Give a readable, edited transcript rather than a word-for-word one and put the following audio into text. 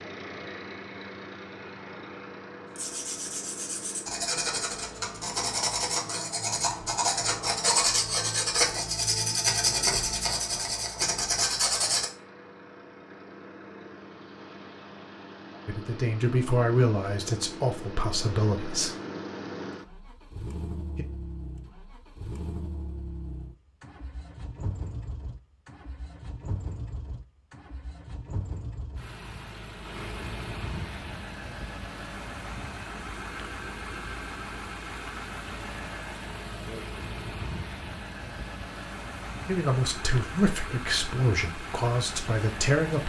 The danger before I realized its awful possibilities. Hitting a most terrific explosion caused by the tearing apart